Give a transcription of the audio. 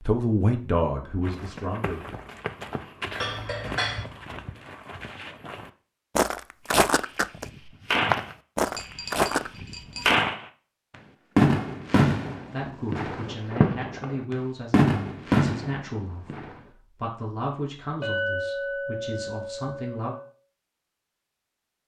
Total white dog. Who is the stronger? That good which a man naturally wills as a man is his natural love, but the love which comes of this, which is of something loved,